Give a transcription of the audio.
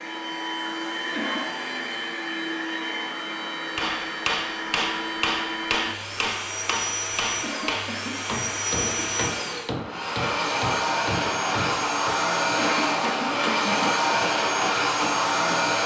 (no speech)